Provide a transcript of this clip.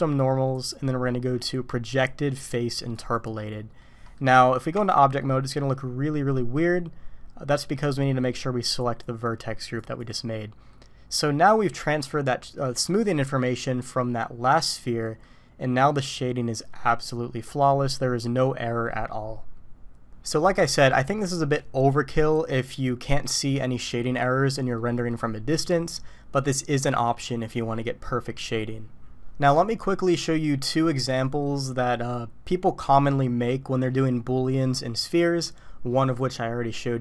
custom normals, and then we're going to go to projected face interpolated. Now if we go into object mode, it's going to look really weird. That's because we need to make sure we select the vertex group that we just made. So now we've transferred that smoothing information from that last sphere, and now the shading is absolutely flawless. There is no error at all. So like I said, I think this is a bit overkill if you can't see any shading errors and you're rendering from a distance, but this is an option if you want to get perfect shading. Now let me quickly show you two examples that people commonly make when they're doing booleans and spheres, one of which I already showed